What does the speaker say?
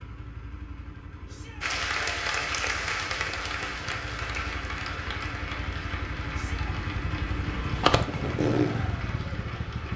(no speech)